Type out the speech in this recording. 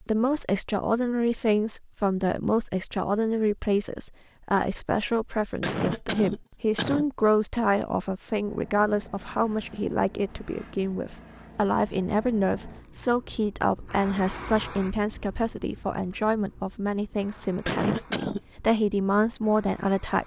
The most extraordinary things from the most extraordinary places are a special preference with him. He soon grows tired of a thing regardless of how much he liked it to begin with. Alive in every nerve, so keyed up and has such intense capacity for enjoyment of many things simultaneously, that he demands more than other types.